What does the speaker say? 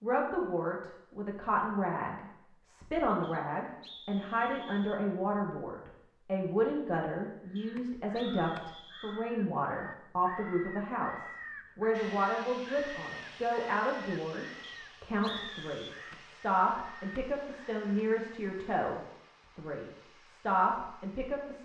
Rub the wart with a cotton rag, spit on the rag, and hide it under a water board, a wooden gutter used as a duct for rainwater off the roof of a house, where the water will drip on it. Go out of doors, count 3. Stop and pick up the stone nearest to your toe. 3. Stop and pick up the